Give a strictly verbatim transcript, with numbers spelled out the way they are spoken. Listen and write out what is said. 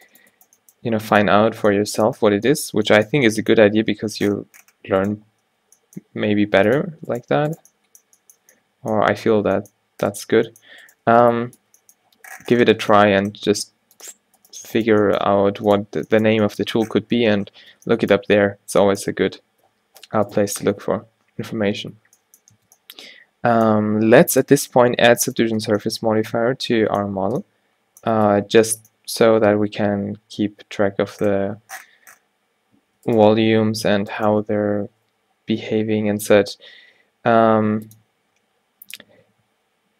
you know, find out for yourself what it is, which I think is a good idea because you learn maybe better like that, or I feel that that's good. Um, give it a try and just figure out what the, the name of the tool could be and look it up there. It's always a good uh, place to look for information. Um, let's at this point add subdivision surface modifier to our model, uh, just so that we can keep track of the volumes and how they're behaving and such. Um,